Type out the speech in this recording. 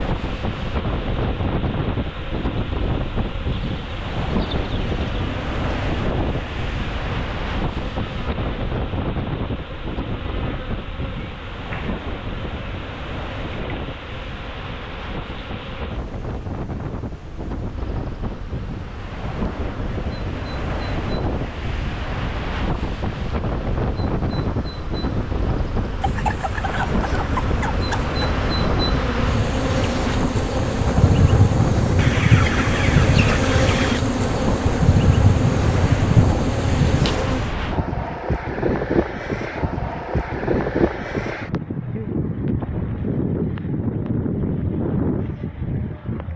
(no speech)